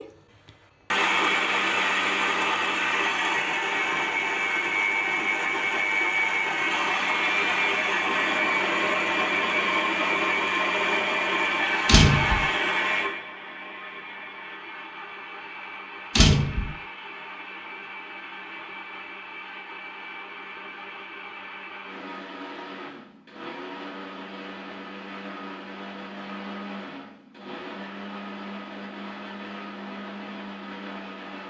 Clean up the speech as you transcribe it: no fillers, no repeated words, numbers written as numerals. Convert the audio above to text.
(no speech)